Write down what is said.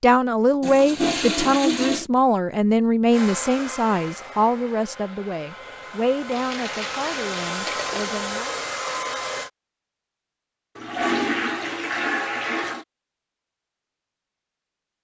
Down a little way, the tunnel grew smaller and then remained the same size all the rest of the way. Way down at the farther end was another.